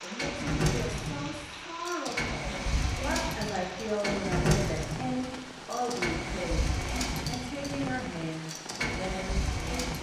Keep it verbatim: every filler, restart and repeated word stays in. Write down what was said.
It makes me feel so sorrowful. What am I feeling rather than any ugly thing? And taking her hand, then